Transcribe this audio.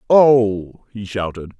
"Oh!" he shouted.